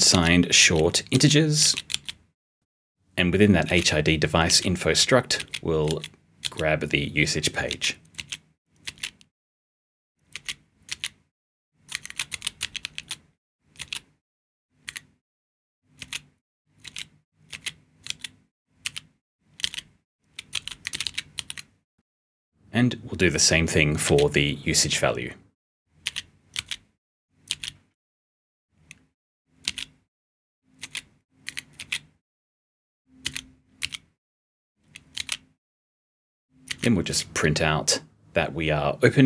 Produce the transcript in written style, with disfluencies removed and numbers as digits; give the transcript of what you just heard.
signed short integers. And within that HID device info struct, we'll grab the usage page. And we'll do the same thing for the usage value. Then we'll just print out that we are open